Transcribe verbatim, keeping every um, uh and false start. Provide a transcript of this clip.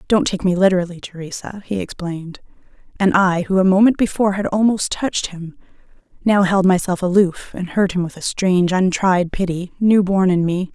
"Don't take me literally, Teresa," he explained. And I, who a moment before had almost touched him, now held myself aloof and heard him with a strange, untried pity, newborn in me,